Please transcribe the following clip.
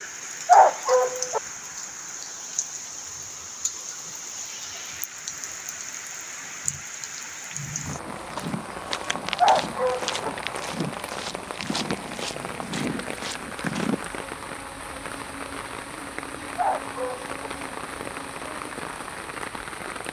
(no speech)